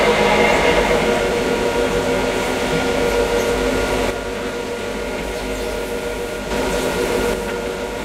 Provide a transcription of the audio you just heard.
(no speech)